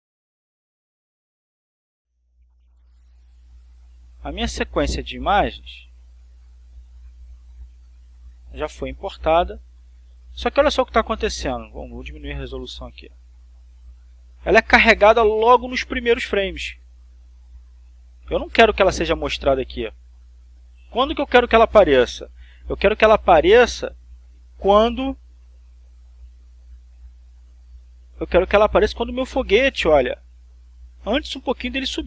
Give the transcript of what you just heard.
A minha sequência de imagens já foi importada. Só que olha só o que está acontecendo. Vou diminuir a resolução aqui. Ela é carregada logo nos primeiros frames. Eu não quero que ela seja mostrada aqui. Quando que eu quero que ela apareça? Eu quero que ela apareça quando o meu foguete, olha, antes um pouquinho dele subir.